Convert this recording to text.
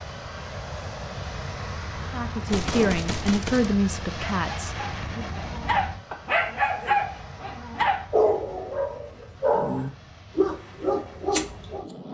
Faculty of hearing and have heard the music of cats.